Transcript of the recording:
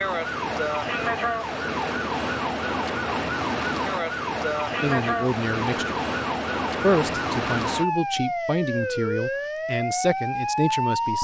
than on the ordinary mixture. First, to find a suitable cheap binding material, and second, its nature must be